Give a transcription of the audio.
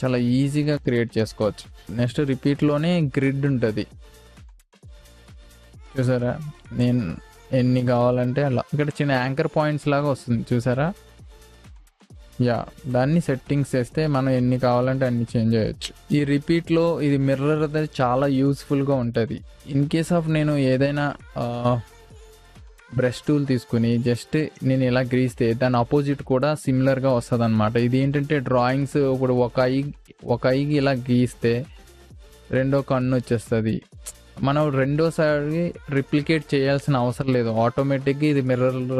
చాలా ఈజీగా క్రియేట్ చేసుకోవచ్చు. నెక్స్ట్ రిపీట్లోనే గ్రిడ్ ఉంటుంది చూసారా, నేను ఎన్ని కావాలంటే అలా. ఇక్కడ చిన్న యాంకర్ పాయింట్స్ లాగా వస్తుంది చూసారా. దాన్ని సెట్టింగ్స్ చేస్తే మనం ఎన్ని కావాలంటే అన్ని చేంజ్ చేయొచ్చు. ఈ రిపీట్లో ఇది మిర్రర్ అనేది చాలా యూస్ఫుల్గా ఉంటుంది. ఇన్ కేస్ ఆఫ్ నేను ఏదైనా బ్రష్ టూల్ తీసుకుని జస్ట్ నేను ఇలా గీస్తే దాని ఆపోజిట్ కూడా సిమిలర్గా వస్తుంది అనమాట. ఇది ఏంటంటే డ్రాయింగ్స్ ఇప్పుడు ఒక ఐకి ఇలా గీస్తే రెండో కన్ను వచ్చేస్తుంది. మనం రెండోసారి రిప్లికేట్ చేయాల్సిన అవసరం లేదు, ఆటోమేటిక్గా ఇది మిర్రర్